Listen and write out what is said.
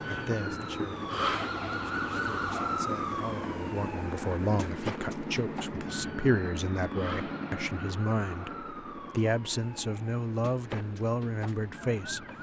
But there's the cherry bomb. Most of the stories have it said that Oliver would want one before long if he cut jokes with his superiors in that way. In his mind, the absence of no loved and well-remembered face